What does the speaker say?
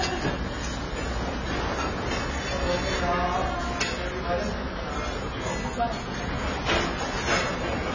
(no speech)